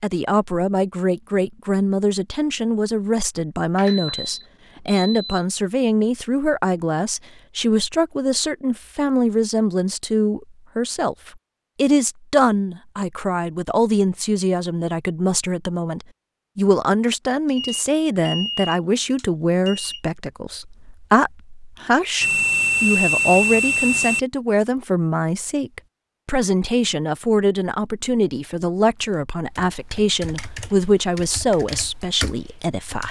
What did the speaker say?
At the opera, my great-great-grandmother's attention was arrested by my notice, and upon surveying me through her eyeglass, she was struck with a certain family resemblance to herself. "It is done!" I cried with all the enthusiasm that I could muster at the moment. "You will understand me to say, then, that I wish you to wear spectacles." "Ah, hush! You have already consented to wear them for my sake." Presentation afforded an opportunity for the lecture upon affectation with which I was so especially edified.